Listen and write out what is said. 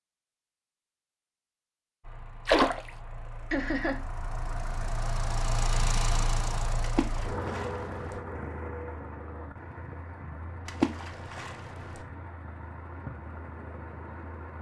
(no speech)